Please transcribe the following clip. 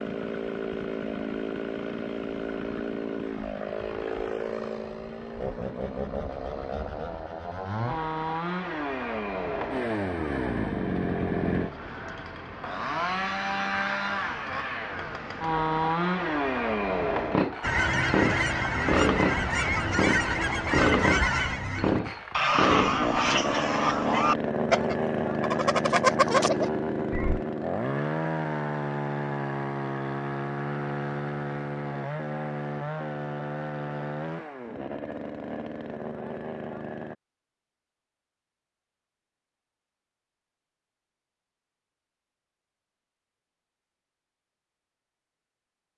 (no speech)